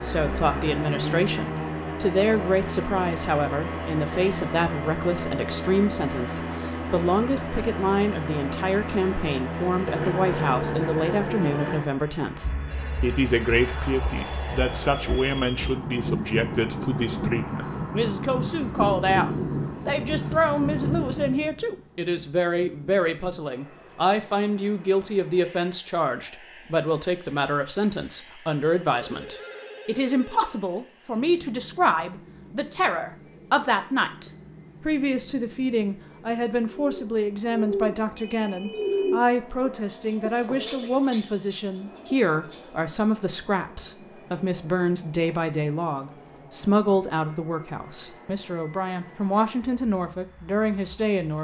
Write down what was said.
So thought the administration. To their great surprise, however, in the face of that reckless and extreme sentence, the longest picket line of the entire campaign formed at the White House in the late afternoon of November 10th. It is a great pity that such women should be subjected to this treatment. Mrs. Kosu called out, "They've just thrown Mrs. Lewis in here, too." It is very, very puzzling. I find you guilty of the offense charged, but will take the matter of sentence under advisement. It is impossible for me to describe the terror of that night. Previous to the feeding, I had been forcibly examined by Dr. Gannon, I protesting that I wished a woman physician. Here are some of the scraps of Miss Burns' day-by-day log, smuggled out of the workhouse. Mr. O'Brien, from Washington to Norfolk, during his stay in Norfolk,